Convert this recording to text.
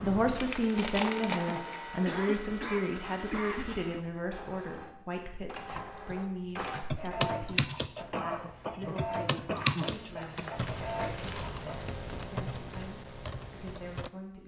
The horse was seen descending the hill, and the wearisome series had to be repeated in reverse order: white pits, spring mead, capital piece, flat, middle frame, siege lantern. Again, because there was going to be